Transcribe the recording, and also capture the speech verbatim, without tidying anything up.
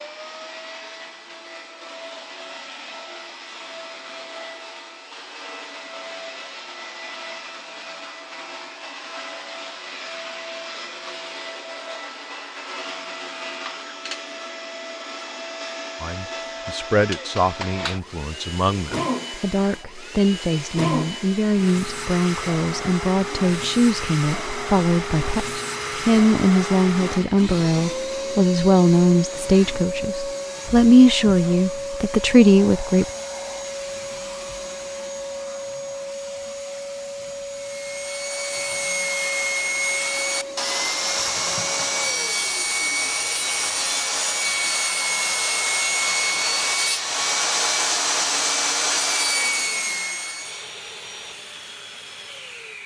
To spread its softening influence among them. A dark, thin-faced man in very neat brown clothes and broad-toed shoes came up, followed by Pet. Him and his long-hilted umbrella was as well known as the stagecoaches. Let me assure you that the treaty with Great